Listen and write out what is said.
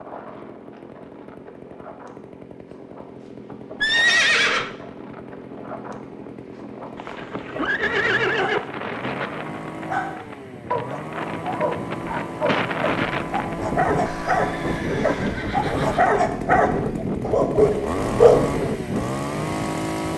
(no speech)